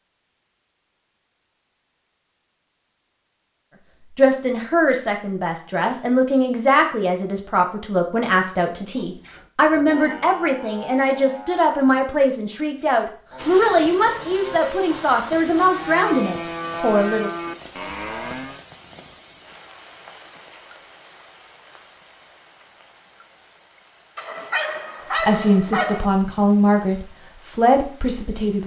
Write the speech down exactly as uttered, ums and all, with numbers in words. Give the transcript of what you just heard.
dressed in her second-best dress and looking exactly as it is proper to look when asked out to tea. I remembered everything, and I just stood up in my place and shrieked out, "Marilla, you must use that pudding sauce. There is a mouse drowned in it." Poor little... As she insisted upon calling Margaret, fled precipitately